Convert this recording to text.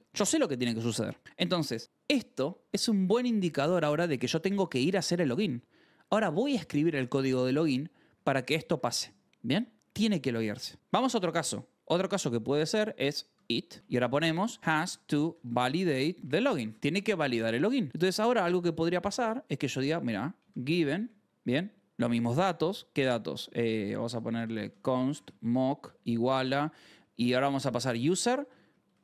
Yo sé lo que tiene que suceder. Entonces, esto es un buen indicador ahora de que yo tengo que ir a hacer el login. Ahora voy a escribir el código de login para que esto pase. ¿Bien? Tiene que loguearse. Vamos a otro caso. Otro caso que puede ser es it. Y ahora ponemos has to validate the login. Tiene que validar el login. Entonces ahora algo que podría pasar es que yo diga, mira, given, bien, los mismos datos. ¿Qué datos? Vamos a ponerle const mock igual a, y ahora vamos a pasar user